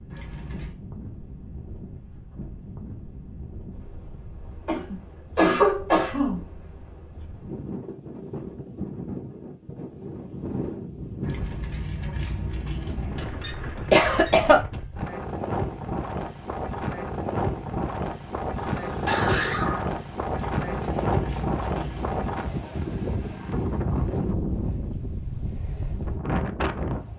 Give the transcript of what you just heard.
(no speech)